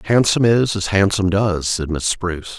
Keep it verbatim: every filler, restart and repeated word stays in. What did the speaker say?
"Handsome is as handsome does," said Miss Spruce.